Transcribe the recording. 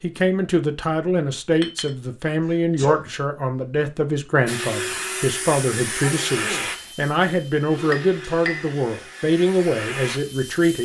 He came into the title and estates of the family in Yorkshire on the death of his grandfather. His father had predeceased, and I had been over a good part of the world, fading away as it retreated